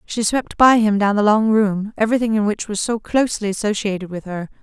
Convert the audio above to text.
She swept by him down the long room, everything in which was so closely associated with her,